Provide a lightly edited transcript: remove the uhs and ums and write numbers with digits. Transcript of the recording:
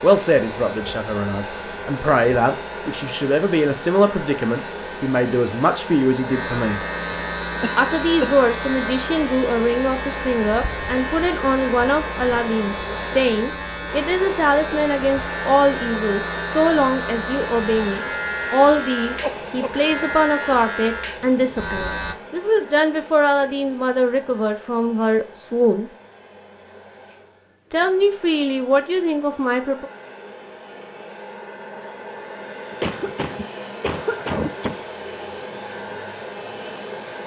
"Well said," interrupted Chateaurenaud. "And pray, lad, if you should ever be in a similar predicament, he may do as much for you as he did for me." After these words, the magician drew a ring of his finger and put it on one of Aladdin's, saying, "It is a talisman against all evil, so long as you obey me." All these he placed upon a carpet and disappeared. This was done before Aladdin's mother recovered from her swoon. "Tell me freely what you think of my proposal."